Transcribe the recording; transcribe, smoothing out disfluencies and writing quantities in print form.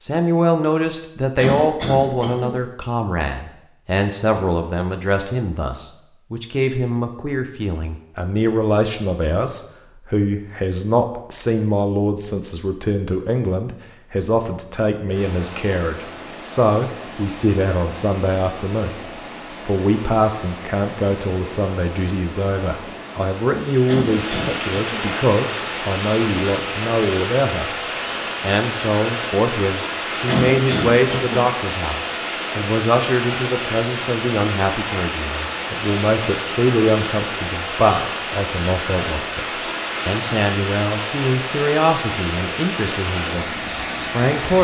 Samuel noticed that they all called one another comrade, and several of them addressed him thus, which gave him a queer feeling. A near relation of ours, who has not seen my lord since his return to England, has offered to take me in his carriage. So we set out on Sunday afternoon, for we parsons can't go till the Sunday duty is over. I have written you all these particulars because I know you like to know all about us. And so, forthwith, he made his way to the doctor's house, and was ushered into the presence of the unhappy clergyman. It will make it truly uncomfortable, but I cannot help myself. And Samuel, seeing curiosity and interest in his look, sprang toward